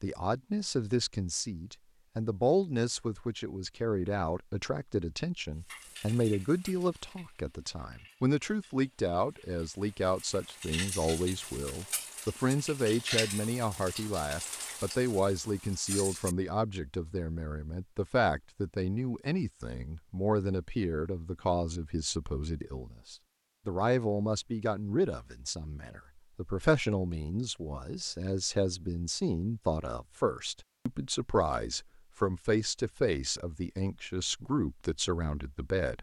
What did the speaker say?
The oddness of this conceit and the boldness with which it was carried out attracted attention and made a good deal of talk at the time. When the truth leaked out, as leak out such things always will, the friends of H had many a hearty laugh, but they wisely concealed from the object of their merriment the fact that they knew anything more than appeared of the cause of his supposed illness. The rival must be gotten rid of in some manner. The professional means was, as has been seen, thought of first. Stupid surprise from face to face of the anxious group that surrounded the bed.